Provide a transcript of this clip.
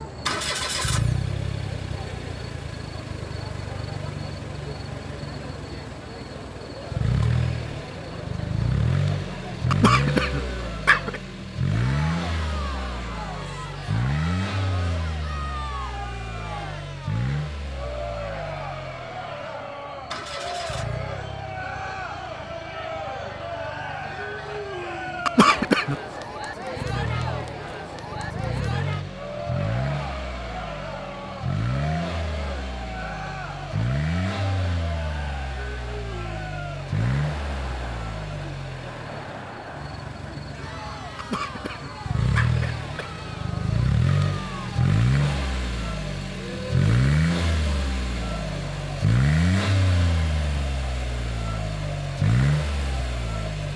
(no speech)